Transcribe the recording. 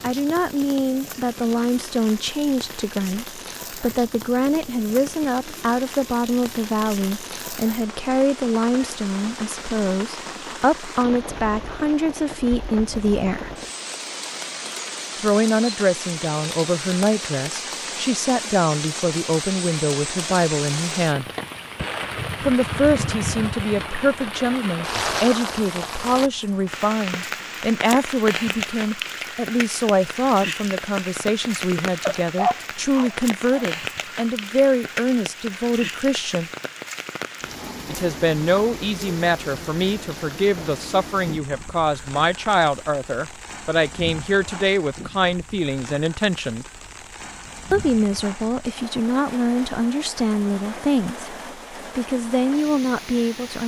I do not mean that the limestone changed to granite, but that the granite had risen up out of the bottom of the valley and had carried the limestone, I suppose, up on its back hundreds of feet into the air. Throwing on a dressing gown over her nightdress, she sat down before the open window with her Bible in her hand. From the first he seemed to be a perfect gentleman, educated, polished, and refined, and afterward he became, at least so I thought from the conversations we had together, truly converted, and a very earnest, devoted Christian. It has been no easy matter for me to forgive the suffering you have caused my child, Arthur, but I came here today with kind feelings and intentions. You'll be miserable if you do not learn to understand little things, because then you will not be able to